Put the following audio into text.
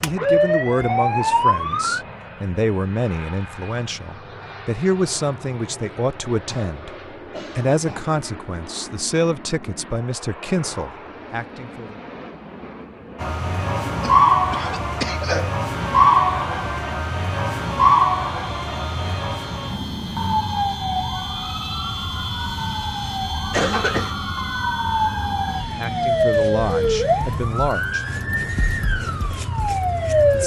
He had given the word among his friends, and they were many and influential, that here was something which they ought to attend, and as a consequence, the sale of tickets by Mr. Kinsale, acting for the... acting for the lodge had been large.